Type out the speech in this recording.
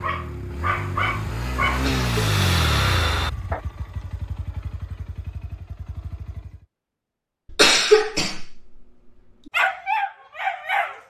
(no speech)